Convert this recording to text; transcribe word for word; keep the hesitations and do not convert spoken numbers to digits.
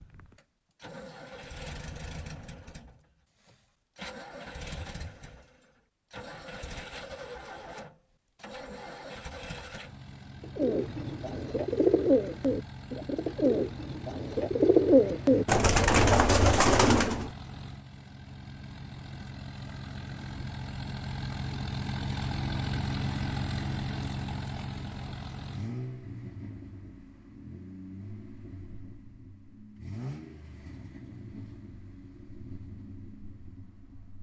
(no speech)